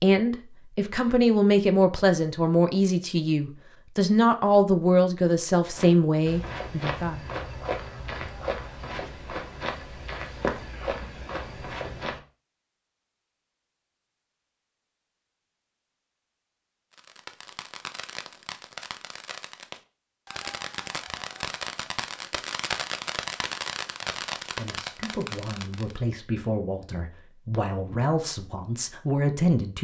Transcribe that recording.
And if company will make it more pleasant or more easy to you, does not all the world go the self-same way? Dejar. When a scoop of wine were placed before Walter, while Ralph's wants were attended to,